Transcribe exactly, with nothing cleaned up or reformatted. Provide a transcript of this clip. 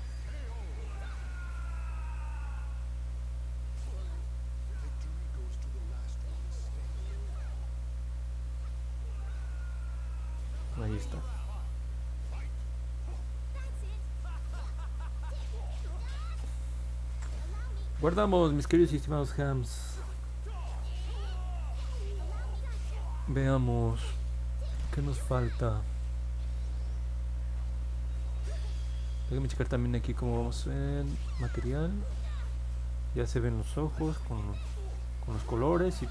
Ahí está. Guardamos, mis queridos y estimados hams. Veamos qué nos falta. Déjame checar también aquí cómo vamos en material. Ya se ven los ojos con, con los colores y